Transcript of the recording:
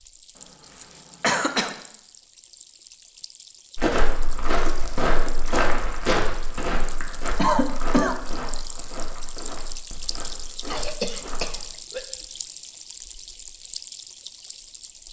(no speech)